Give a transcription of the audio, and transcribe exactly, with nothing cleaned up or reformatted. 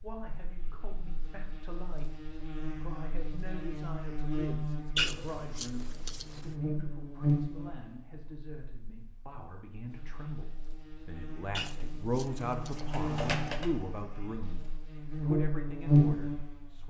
Why have you called me back to life? For I have no desire to live since my bridegroom, the beautiful Prince Milan, has deserted me. The flower began to tremble. Then at last it rose out of her pot and flew about the room, put everything in order,